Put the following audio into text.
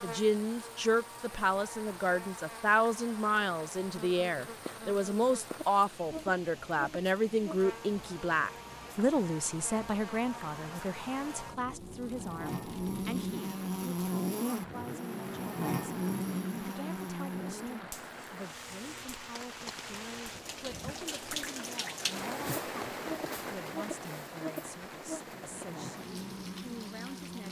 The Jinns jerked the palace and the gardens 1,000 miles into the air. There was a most awful thunderclap, and everything grew inky black. Little Lucy sat by her grandfather with her hands clasped through his arm, and he, began to tell her a story of a great and powerful fairy who had opened a prison wall and let out a cat who had once done a great service. Said she, hanging round his neck